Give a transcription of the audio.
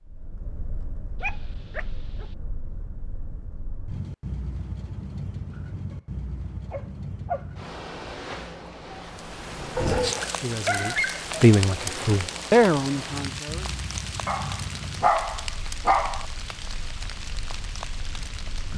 Feeling like a fool. There, on the contrary.